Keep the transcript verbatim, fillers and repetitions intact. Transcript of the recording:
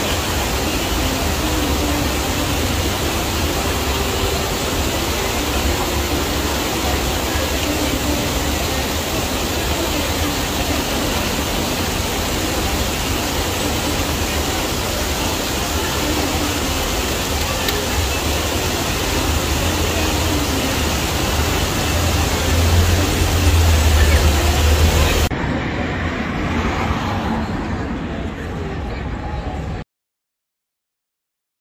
(no speech)